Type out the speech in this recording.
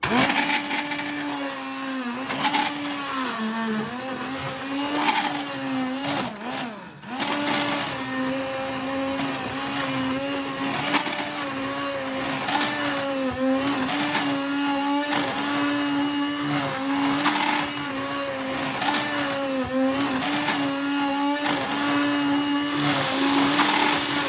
(no speech)